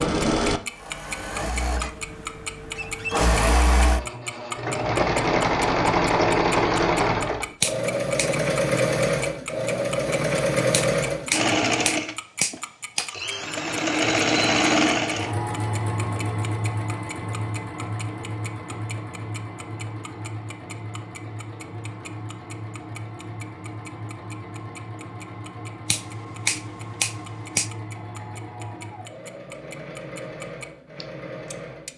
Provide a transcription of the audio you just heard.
(no speech)